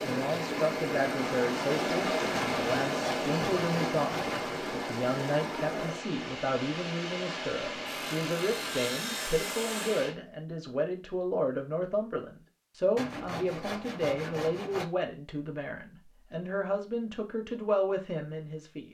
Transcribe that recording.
The non-destructive adversary posted on the last sprinkled in his arm. The young knight kept his seat without even leaving his stirrup. He is a rich Dane, pitiful and good, and is wedded to a lord of Northumberland. So, on the appointed day, the lady was wedded to the Baron, and her husband took her to dwell with him in his fief.